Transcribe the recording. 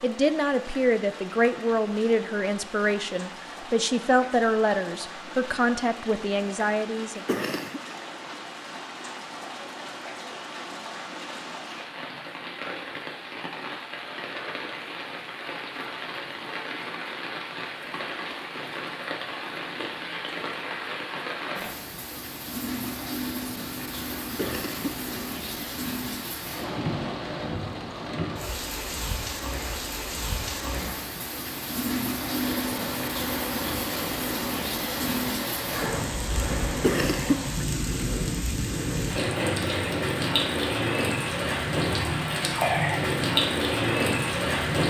It did not appear that the great world needed her inspiration, but she felt that her letters, her contact with the anxieties of